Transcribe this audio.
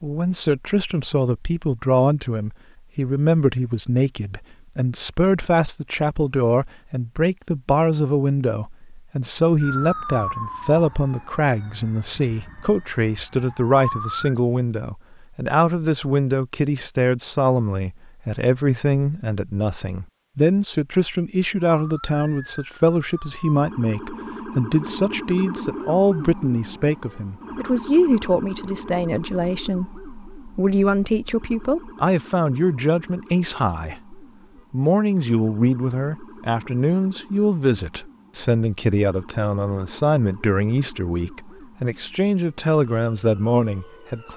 When Sir Tristram saw the people draw unto him, he remembered he was naked, and spurred fast the chapel door, and brake the bars of a window. And so he leapt out, and fell upon the crags in the sea. Coatray stood at the right of the single window, and out of this window Kitty stared solemnly at everything and at nothing. Then Sir Tristram issued out of the town with such fellowship as he might make, and did such deeds that all Brittany spake of him. It was you who taught me to disdain adulation. Will you unteach your pupil? I have found your judgment ace-high. Mornings you will read with her, afternoons you will visit, sending Kitty out of town on an assignment during Easter week. An exchange of telegrams that morning had